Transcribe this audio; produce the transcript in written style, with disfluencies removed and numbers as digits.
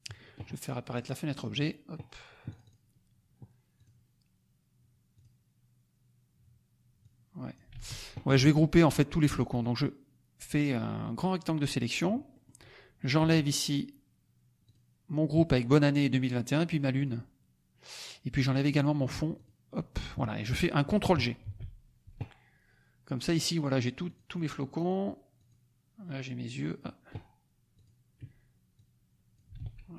Je vais faire apparaître la fenêtre objet. Hop. Ouais, je vais grouper en fait tous les flocons. Donc je fais un grand rectangle de sélection. J'enlève ici mon groupe avec bonne année 2021 et puis ma lune. Et puis j'enlève également mon fond. Hop, voilà, et je fais un CTRL-G. Comme ça ici, voilà, j'ai tous mes flocons. Là j'ai mes yeux.